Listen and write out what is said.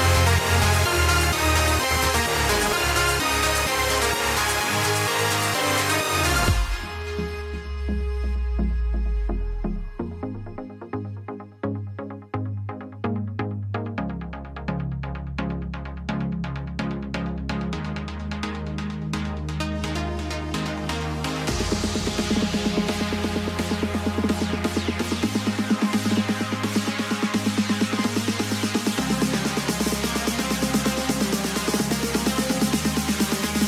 (no speech)